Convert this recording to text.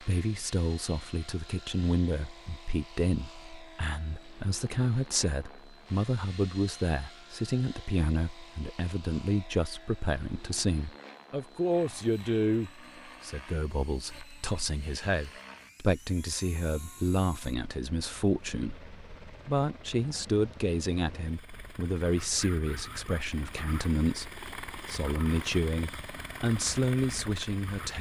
Davy stole softly to the kitchen window and peeped in, and, as the cow had said, Mother Hubbard was there, sitting at the piano and evidently just preparing to sing. "Of course you do," said Gobobbles, tossing his head, expecting to see her laughing at his misfortune. But she stood gazing at him with a very serious expression of countenance, solemnly chewing and slowly swishing her tail